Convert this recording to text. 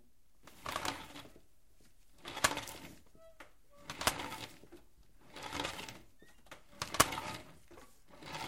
(no speech)